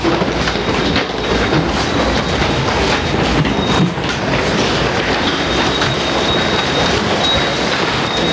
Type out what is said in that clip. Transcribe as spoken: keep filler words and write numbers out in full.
(no speech)